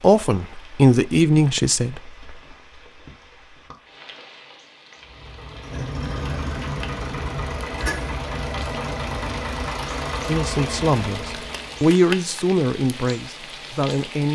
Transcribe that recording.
"Often, in the evening," she said. Innocent slumbers, weary sooner in praise than in any